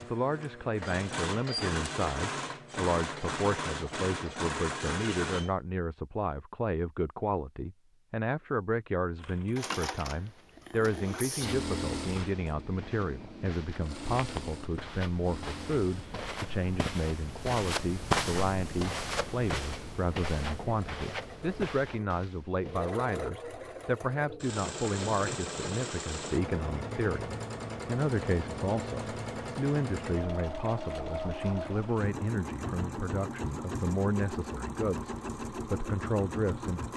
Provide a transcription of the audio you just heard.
The largest clay banks are limited in size. A large proportion of the places where bricks are needed are not near a supply of clay of good quality, and after a brickyard has been used for a time, there is increasing difficulty in getting out the material. As it becomes possible to expend more for food, the change is made in quality, variety, flavor, rather than in quantity. This is recognized of late by writers that perhaps do not fully mark its significance to economic theory. In other cases also, new industries are made possible as machines liberate energy from the production of the more necessary goods, but the control drifts into